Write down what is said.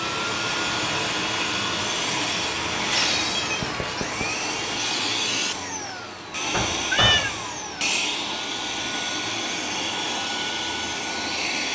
(no speech)